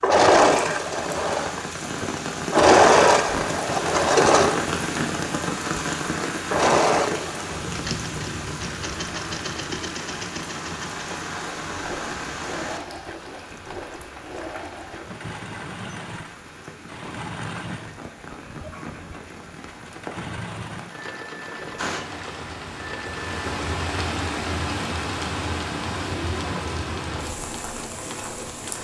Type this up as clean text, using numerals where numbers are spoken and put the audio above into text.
(no speech)